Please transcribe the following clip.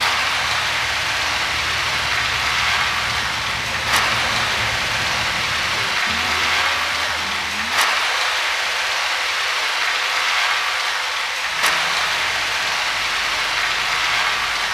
(no speech)